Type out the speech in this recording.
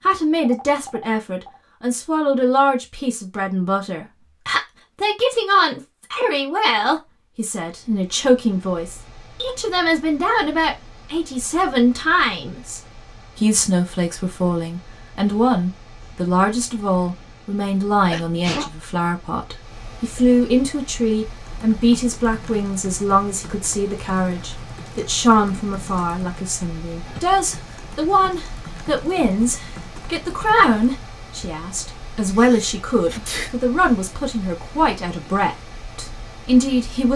Hatton made a desperate effort and swallowed a large piece of bread and butter. "They're getting on very well," he said in a choking voice. "Each of them has been down about 87 times. Few snowflakes were falling, and one, the largest of all, remained lying on the edge of a flower pot. He flew into a tree and beat his black wings as long as he could see the carriage, that shone from afar like a sunbeam. "Does the one that wins get the crown?" she asked, as well as she could, for the run was putting her quite out of breath. Indeed, he was